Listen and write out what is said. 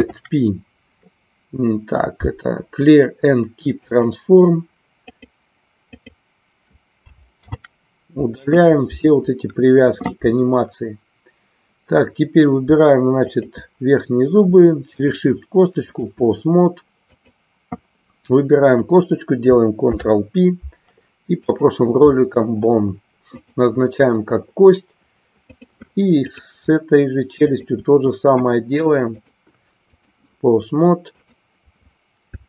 p. Так, это clear and keep transform. Удаляем все вот эти привязки к анимации. Так, теперь выбираем, значит, верхние зубы, через Shift косточку, Pose Mode. Выбираем косточку, делаем Ctrl-P и по прошлым роликам Bone. Назначаем как кость. И с этой же челюстью то же самое делаем. Pose Mode.